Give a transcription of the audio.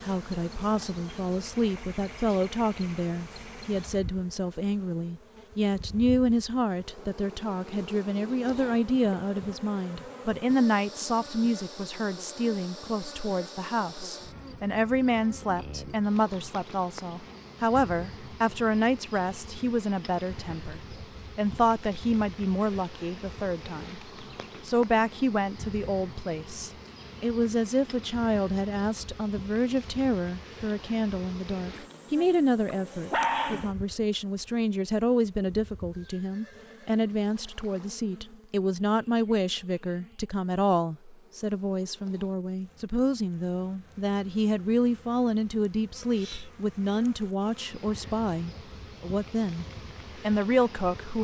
"How could I possibly fall asleep with that fellow talking there?" he had said to himself angrily, yet knew in his heart that their talk had driven every other idea out of his mind. But in the night soft music was heard stealing close towards the house, and every man slept, and the mother slept also. However, after a night's rest he was in a better temper, and thought that he might be more lucky the third time. So back he went to the old place. It was as if a child had asked on the verge of terror for a candle in the dark. He made another effort, for conversation with strangers had always been a difficulty to him, and advanced toward the seat. "It was not my wish, Vicar, to come at all," said a voice from the doorway. Supposing, though, that he had really fallen into a deep sleep, with none to watch or spy, what then? And the real cook, who